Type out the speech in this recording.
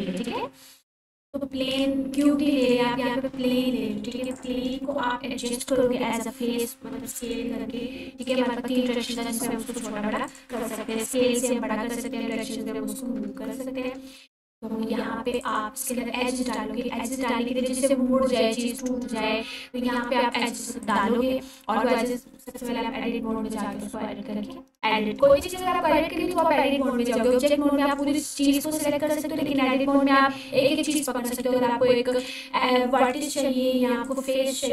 ठीक है। तो प्लेन क्यूटी ले रहे हैं आप, यहाँ पे प्लेन ले, ठीक है। प्लेन को आप एडजस्ट करोगे एज अ फेस, मतलब स्केल करके, ठीक है। हमारे पास 3 डायरेक्शन है जिसमें हम उसको छोटा बड़ा कर सकते हैं, स्केल से हम बड़ा कर सकते हैं, डायरेक्शन से हम उसको मूव कर सकते हैं। तो यहाँ पे आप इसके अंदर एज डालोगे, एज डालने के लिए जिससे मुड़ जाए, चीज़ टूट जाए, तो यहाँ पे आप एज डालोगे और वो एज सबसे पहले आप एडिट मोड में जाके उसको एडिट करके एडिट, कोई चीज़ अगर आप एडिट करेंगे तो आप एडिट मोड में जाओगे। ऑब्जेक्ट मोड में आप पूरी चीज़ को सिलेक्ट कर सकते हो, लेकिन एडिट मोड में आप एक एक चीज़ पकड़ सकते हो। अगर आपको एक वर्टिस चाहिए या आपको फेस चाहिए